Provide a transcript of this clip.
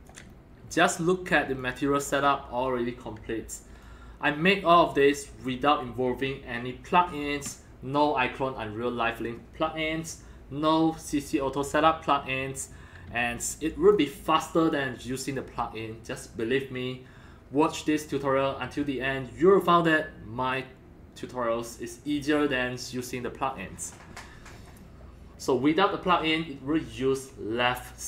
Just look at the material setup already complete. I make all of this without involving any plugins, no iClone Unreal Live Link plugins, no CC Auto Setup plugins, and it will be faster than using the plugin. Just believe me, watch this tutorial until the end. You'll find that my tutorials is easier than using the plugins. So without the plugin, it will use left